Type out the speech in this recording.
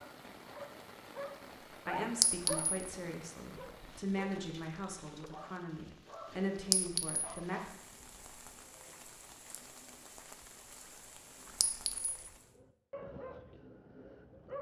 I am speaking quite seriously to managing my household with economy and obtaining for it the maximum.